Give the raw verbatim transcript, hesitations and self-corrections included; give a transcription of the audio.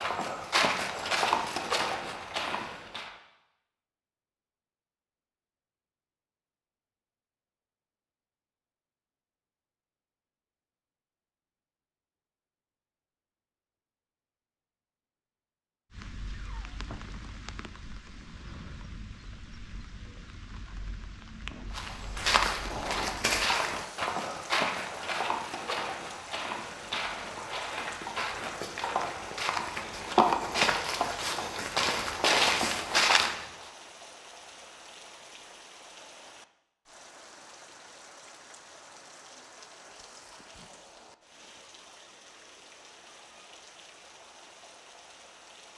(no speech)